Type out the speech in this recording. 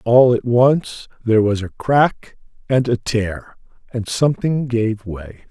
All at once there was a crack and a tear, and something gave way.